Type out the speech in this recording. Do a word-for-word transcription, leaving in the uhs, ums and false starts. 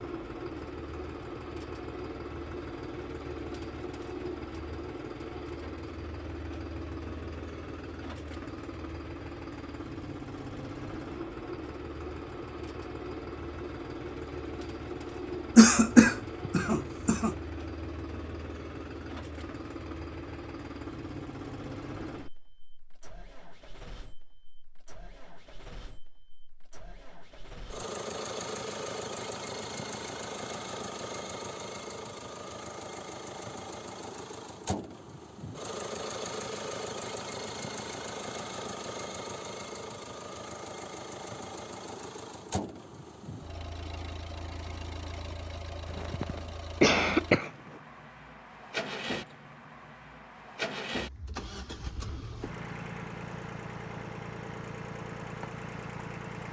(no speech)